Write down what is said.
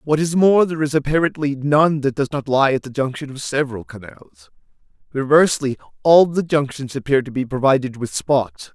What is more, there is apparently none that does not lie at the junction of several canals. Reversely, all the junctions appear to be provided with spots,